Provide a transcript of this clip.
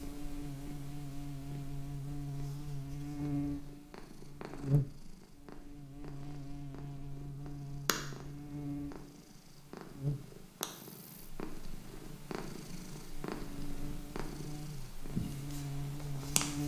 (no speech)